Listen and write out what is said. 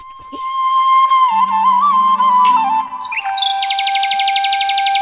(no speech)